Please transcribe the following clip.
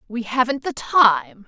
We haven't the time.